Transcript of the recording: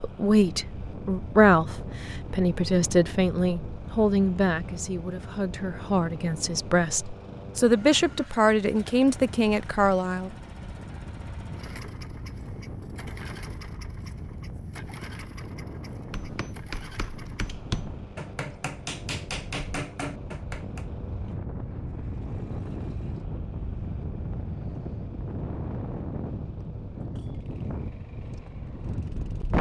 Wait, Ralph, Penny protested faintly, holding back as he would have hugged her hard against his breast. So the bishop departed and came to the king at Carlisle.